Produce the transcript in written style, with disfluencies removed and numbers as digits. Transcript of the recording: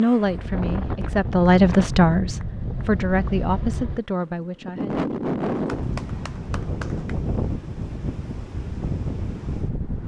No light for me, except the light of the stars, for directly opposite the door by which I had entered.